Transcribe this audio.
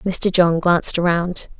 Mr. John glanced around.